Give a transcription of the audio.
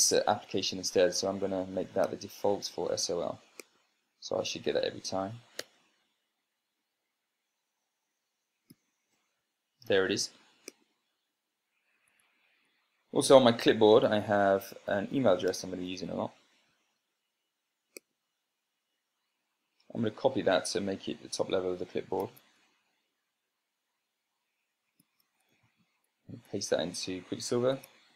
application instead, so I'm going to make that the default for SOL. So I should get that every time. There it is. Also on my clipboard I have an email address I'm going to be using a lot. I'm going to copy that to make it the top level of the clipboard. And paste that into Quicksilver.